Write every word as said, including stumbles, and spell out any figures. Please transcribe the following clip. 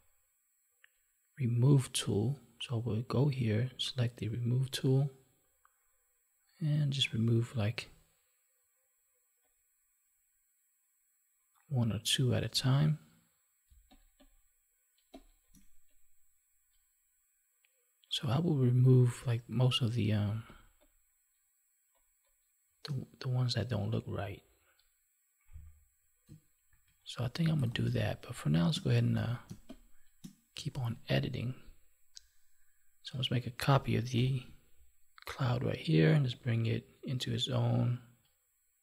remove tool. So we'll go here, select the remove tool, and just remove like one or two at a time. So I will remove like most of the um the, the ones that don't look right. So I think I'm gonna do that, but for now let's go ahead and uh, keep on editing. So let's make a copy of the cloud right here and just bring it into its own